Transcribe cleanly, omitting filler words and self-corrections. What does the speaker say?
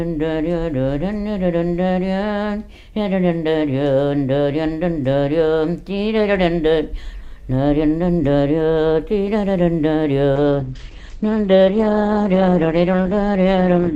(no speech)